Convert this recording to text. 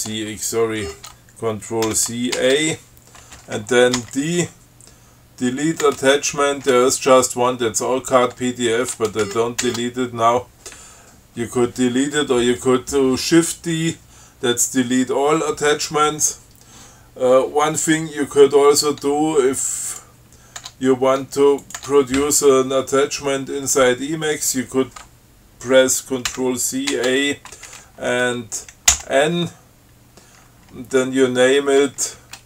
CX, sorry, Control CA, and then delete attachment. There is just one, that's all card PDF, but I don't delete it now. You could delete it, or you could do Shift D, that's delete all attachments. One thing you could also do if you want to produce an attachment inside Emacs, you could press Control CA and N, then you name it